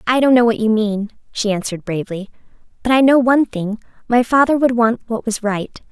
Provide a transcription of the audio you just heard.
I don't know what you mean, she answered bravely. But I know one thing, my father would want what was right.